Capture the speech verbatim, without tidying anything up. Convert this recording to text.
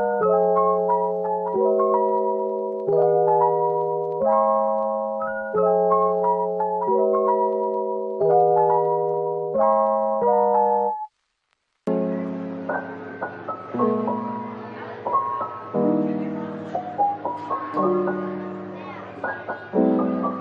(no speech)